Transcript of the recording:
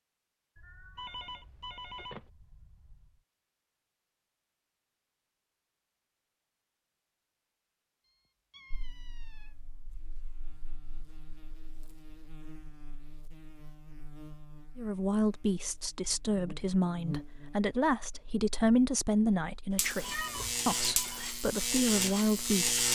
Fear of wild beasts disturbed his mind, and at last he determined to spend the night in a tree. But the fear of wild beasts